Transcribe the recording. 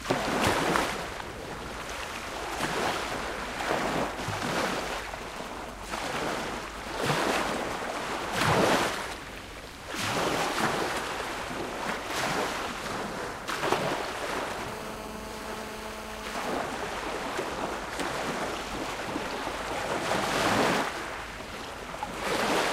(no speech)